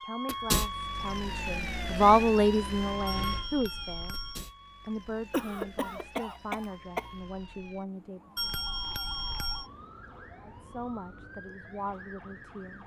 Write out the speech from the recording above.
Tell me grass, tell me tree, of all the ladies in the land, who is fairest? And the bird came and brought a still finer dress than the one she'd worn the day before. So much that it was watered with her tears.